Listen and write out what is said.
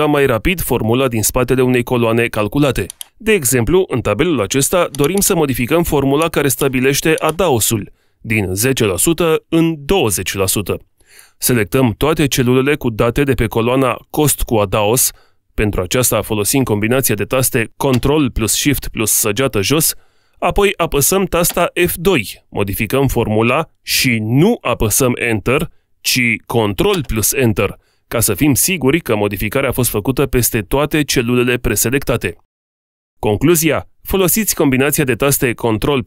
mai rapid formula din spatele unei coloane calculate. De exemplu, în tabelul acesta dorim să modificăm formula care stabilește adaosul din 10% în 20%. Selectăm toate celulele cu date de pe coloana cost cu adaos. Pentru aceasta folosim combinația de taste Ctrl plus Shift plus săgeată jos, apoi apăsăm tasta F2, modificăm formula și nu apăsăm Enter, ci Ctrl plus Enter, ca să fim siguri că modificarea a fost făcută peste toate celulele preselectate. Concluzia: folosiți combinația de taste Ctrl